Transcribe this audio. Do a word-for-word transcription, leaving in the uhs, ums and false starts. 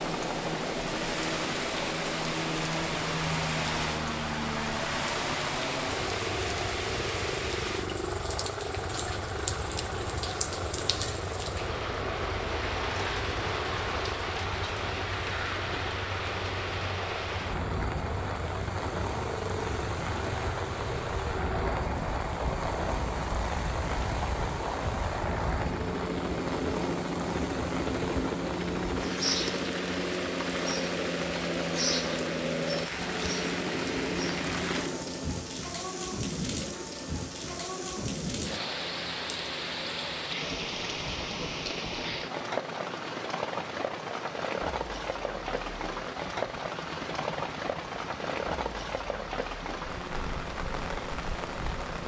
(no speech)